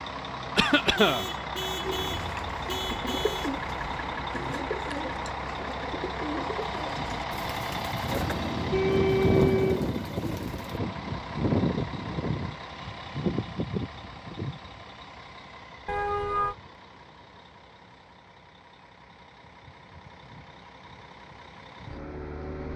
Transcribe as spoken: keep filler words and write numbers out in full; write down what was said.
(no speech)